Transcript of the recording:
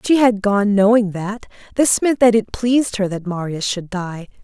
She had gone knowing that. This meant that it pleased her that Marius should die.